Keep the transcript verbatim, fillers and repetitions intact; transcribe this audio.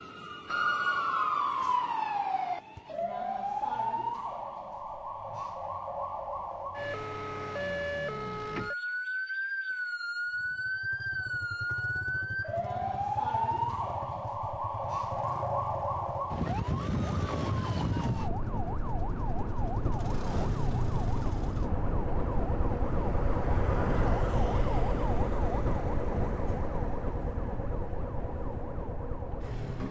(no speech)